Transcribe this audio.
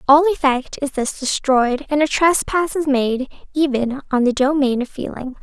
All effect is thus destroyed and a trespass is made even on the domain of feeling.